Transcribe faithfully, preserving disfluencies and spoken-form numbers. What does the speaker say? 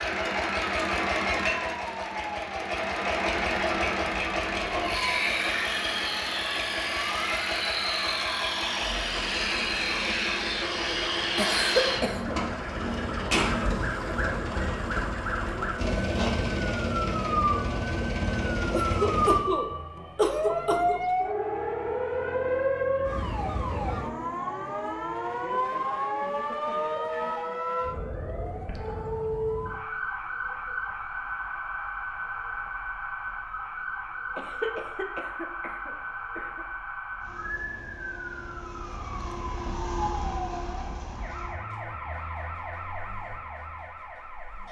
(no speech)